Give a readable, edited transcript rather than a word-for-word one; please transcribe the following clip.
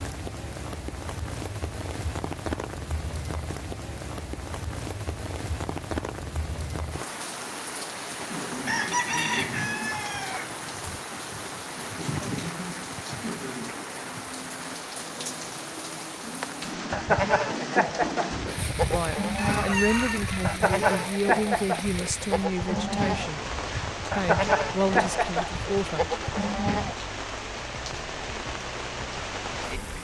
And rendered incapable of yielding their humus to a new vegetation. Paint while it is covered with water.